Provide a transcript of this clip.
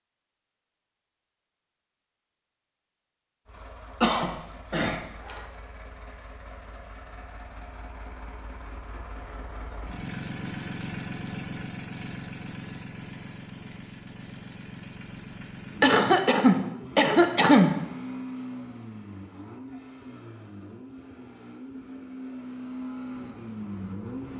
(no speech)